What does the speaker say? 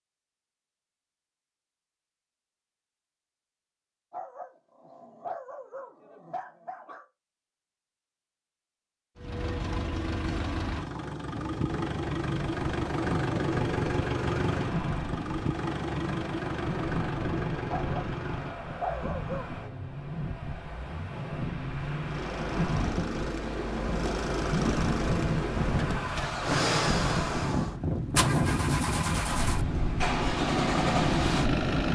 (no speech)